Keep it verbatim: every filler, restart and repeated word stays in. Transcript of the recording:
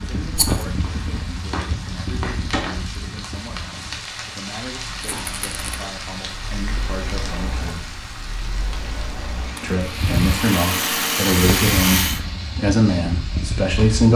And Mister Moss that are really good as a man, especially single.